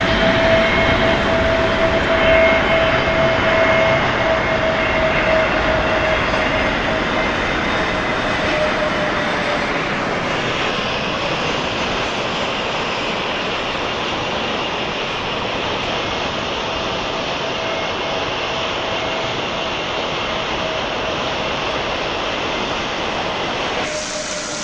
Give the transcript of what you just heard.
(no speech)